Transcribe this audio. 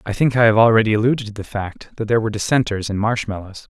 I think I have already alluded to the fact that there were dissenters in Marshmallows.